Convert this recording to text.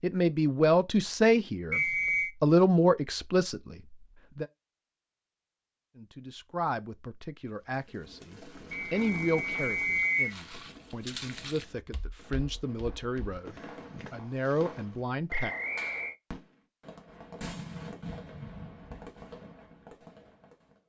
it may be well to say here a little more explicitly that to describe with particular accuracy any real characters in pointing into the thicket that fringed the military road, a narrow and blind path